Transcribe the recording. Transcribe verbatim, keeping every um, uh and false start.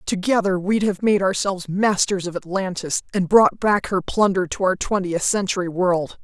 Together, we'd have made ourselves masters of Atlantis and brought back her plunder to our twentieth century world.